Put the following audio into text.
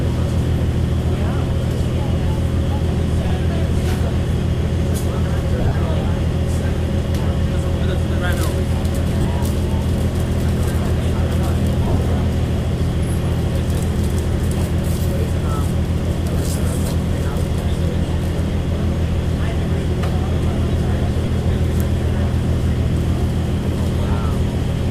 (no speech)